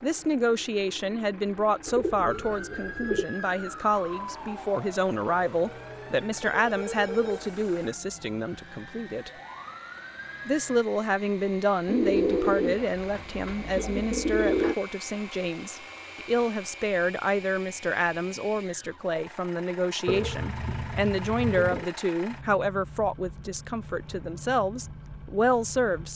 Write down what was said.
This negotiation had been brought so far towards conclusion by his colleagues before his own arrival that Mr. Adams had little to do in assisting them to complete it. This little having been done, they departed and left him as minister at the court of St. James. Ill have spared either Mr. Adams or Mr. Clay from the negotiation, and the joinder of the two, however fraught with discomfort to themselves, well served